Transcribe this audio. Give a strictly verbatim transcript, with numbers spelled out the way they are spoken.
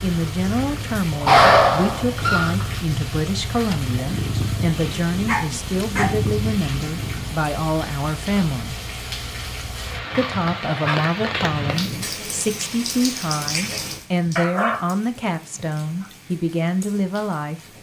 In the general turmoil, we took flight into British Columbia, and the journey is still vividly remembered by all our family. The top of a marble column, sixty feet high, and there on the capstone he began to live a life